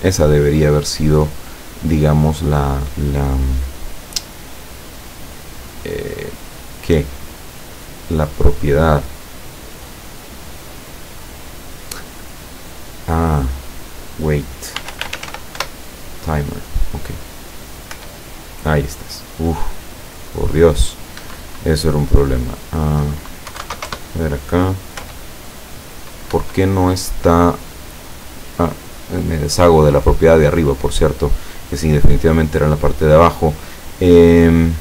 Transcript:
Esa debería haber sido, digamos, la propiedad. Wait, timer, ok, ahí estás. Por Dios, eso era un problema. A ver acá, ¿por qué no está? Me deshago de la propiedad de arriba, por cierto, que sí, definitivamente era en la parte de abajo.